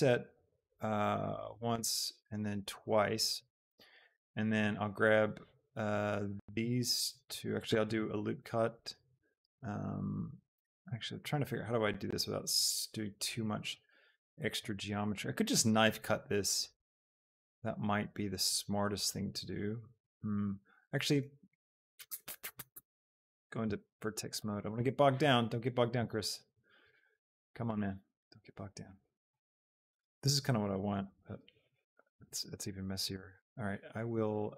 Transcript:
set once and then twice. And then I'll grab these two. Actually, I'll do a loop cut. Actually, I'm trying to figure out how do I do this without doing too much extra geometry. I could just knife cut this. That might be the smartest thing to do. Actually, go into vertex mode. I want to get bogged down. Don't get bogged down, Chris. Come on, man. Don't get bogged down. This is kind of what I want, but it's even messier. All right, I will